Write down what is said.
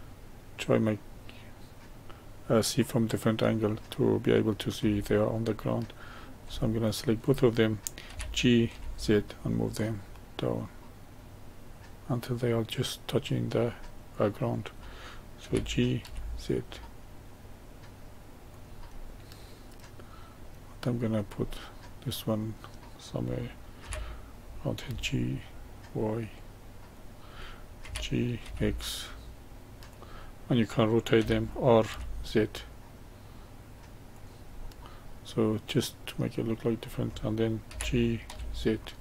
see from different angle to be able to see they are on the ground. So I'm gonna select both of them, G, Z, and move them down until they are just touching the ground. So G, Z. I'm gonna put this one somewhere around here, G, Y, G, X, and you can rotate them, R, Z. So just to make it look like different, and then G, Z,